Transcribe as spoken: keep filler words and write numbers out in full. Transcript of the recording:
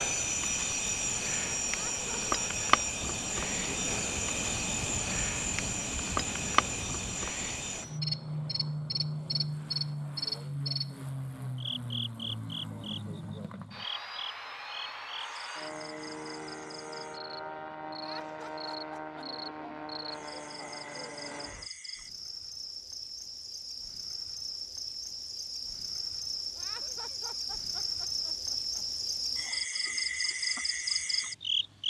(no speech)